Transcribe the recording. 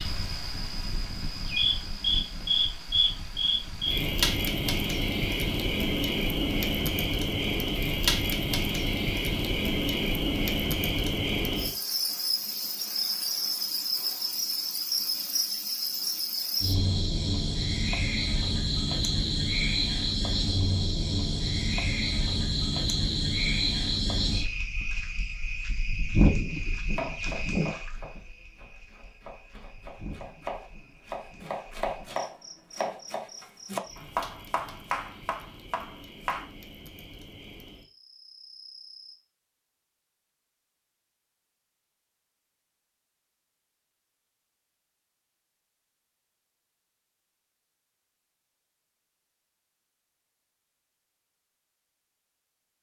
(no speech)